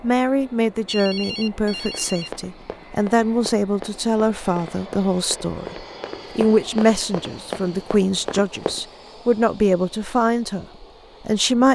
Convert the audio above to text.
Mary made the journey in perfect safety and then was able to tell her father the whole story, in which messengers from the Queen's judges would not be able to find her, and she might